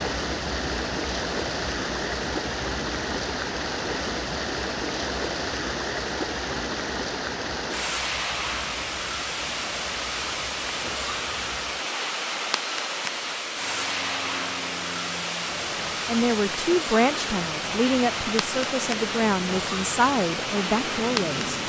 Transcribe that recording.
And there were 2 branch tunnels leading up to the surface of the ground, making side or back doorways.